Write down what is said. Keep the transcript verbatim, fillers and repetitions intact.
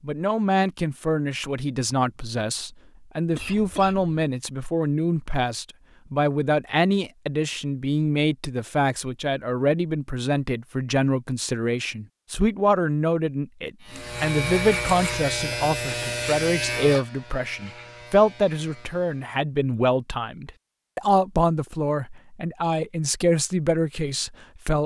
But no man can furnish what he does not possess, and the few final minutes before noon passed by without any addition being made to the facts which had already been presented for general consideration. Sweetwater noted it, and the vivid contrast it offered to Frederick's air of depression, felt that his return had been well timed. Upon the floor, and I, in scarcely better case, fell